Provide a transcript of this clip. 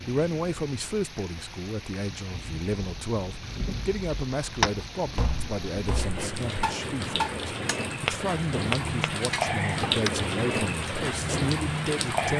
He ran away from his first boarding school at the age of 11 or 12, getting up a masquerade of goblins by the aid of some scampish schoolfellows, which frightened the monkish watchmen at the gates of Lebanon and posts nearly dead with terror.